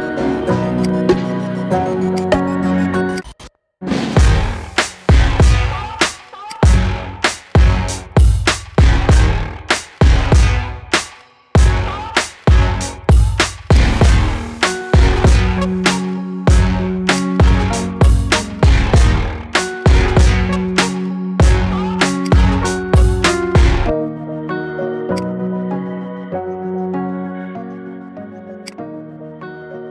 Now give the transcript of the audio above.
(no speech)